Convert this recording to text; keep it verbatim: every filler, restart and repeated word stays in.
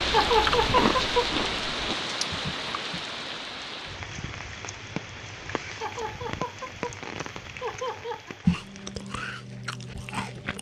(no speech)